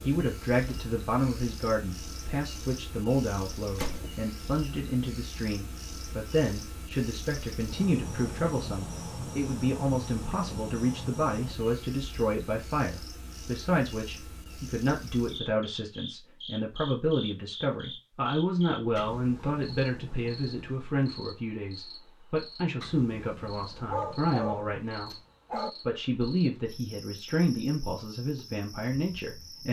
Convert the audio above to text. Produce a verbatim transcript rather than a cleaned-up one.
he would have dragged it to the bottom of his garden, past which the Moldau flowed, and plunged it into the stream. But then, should the spectre continue to prove troublesome, it would be almost impossible to reach the body so as to destroy it by fire, besides which he could not do it without assistance, and the probability of discovery. I was not well, and thought it better to pay a visit to a friend for a few days, but I shall soon make up for lost time, for I am all right now. But she believed that he had restrained the impulses of his vampire nature,